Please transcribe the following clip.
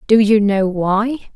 Do you know why?